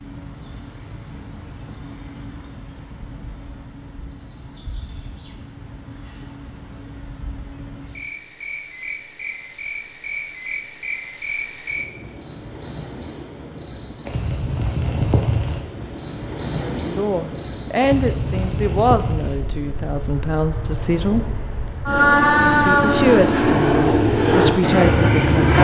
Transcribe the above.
Sure. And it seemed there was no £2,000 to settle. It's the issue at hand, which we take into consideration.